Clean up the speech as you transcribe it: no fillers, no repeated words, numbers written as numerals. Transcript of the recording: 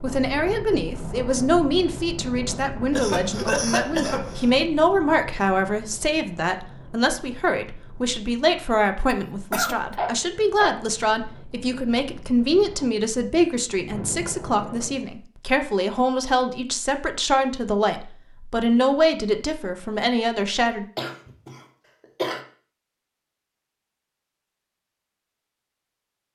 With an area beneath, it was no mean feat to reach that window ledge and open that window. He made no remark, however, save that, unless we hurried, we should be late for our appointment with Lestrade. I should be glad, Lestrade, if you could make it convenient to meet us at Baker Street at 6 o'clock this evening. Carefully, Holmes held each separate shard to the light, but in no way did it differ from any other shattered...